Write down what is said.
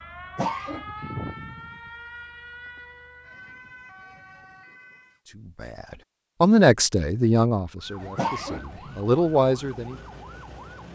Too bad. On the next day, the young officer left the city, a little wiser than he